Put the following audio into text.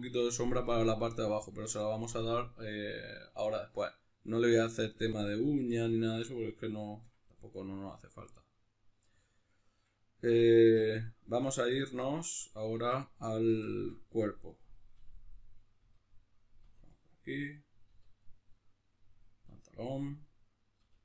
Un poquito de sombra para la parte de abajo, pero se la vamos a dar ahora después. No le voy a hacer tema de uña ni nada de eso porque es que tampoco no nos hace falta. Vamos a irnos ahora al cuerpo. Aquí. Pantalón.